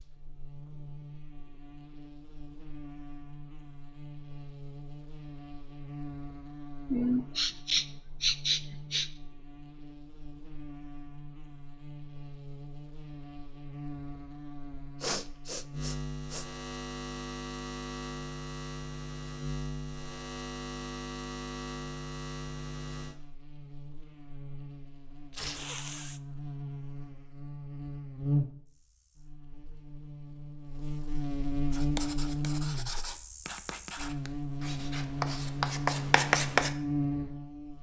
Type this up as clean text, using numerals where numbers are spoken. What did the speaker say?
Mm.